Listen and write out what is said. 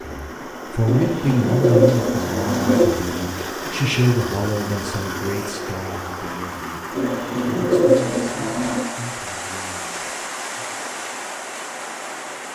For lifting one limb from one refuge, she showed the hollow of some great stone beneath.